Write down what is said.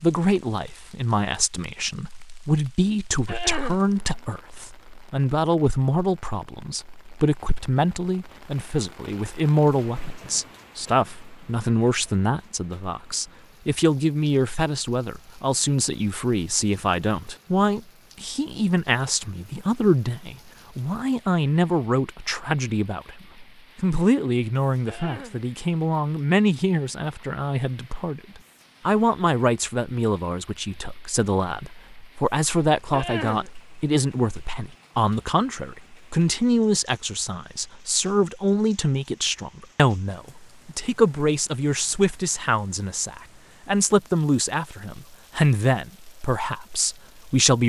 The great life, in my estimation, would be to return to Earth and battle with mortal problems, but equipped mentally and physically with immortal weapons. Stuff. Nothing worse than that, said the Fox. If you'll give me your fattest wether, I'll soon set you free, see if I don't. Why, he even asked me the other day why I never wrote a tragedy about him, completely ignoring the fact that he came along many years after I had departed. I want my rights for that meal of ours which you took, said the lad, for as for that cloth I got, it isn't worth a penny. On the contrary, continuous exercise served only to make it stronger. No. Take a brace of your swiftest hounds in a sack, and slip them loose after him, and then, perhaps, we shall be